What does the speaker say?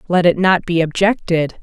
Let it not be objected